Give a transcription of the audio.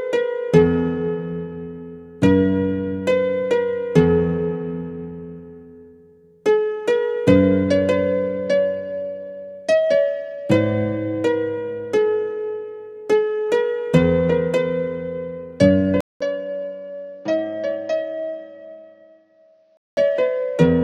(no speech)